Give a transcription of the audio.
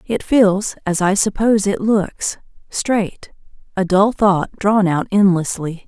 It feels, as I suppose it looks, straight, a dull thought drawn out endlessly.